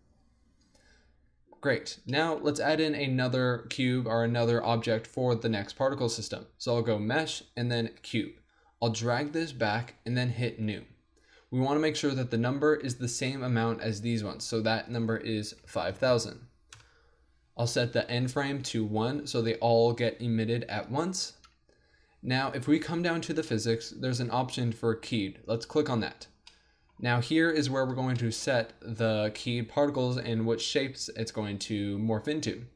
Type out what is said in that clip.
Great. Now let's add in another cube or another object for the next particle system. So I'll go mesh and then cube. I'll drag this back and then hit new. We want to make sure that the number is the same amount as these ones. So that number is 5,000. I'll set the end frame to 1 so they all get emitted at once. Now, if we come down to the physics, there's an option for keyed. Let's click on that. Now here is where we're going to set the keyed particles and what shapes it's going to morph into.